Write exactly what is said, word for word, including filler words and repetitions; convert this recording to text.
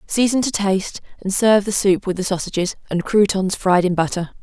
Season to taste and serve the soup with the sausages and croutons fried in butter.